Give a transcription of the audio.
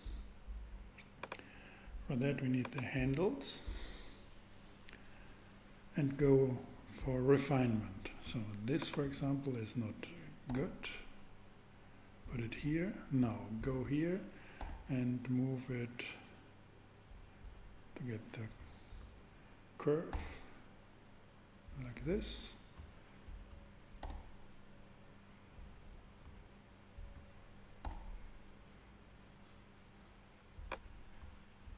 For that we need the handles and go for refinement. So this, for example, is not good. Put it here. Now go here and move it to get the curve like this.